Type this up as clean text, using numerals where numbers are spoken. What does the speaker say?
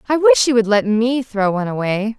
I wish you would let me throw one away.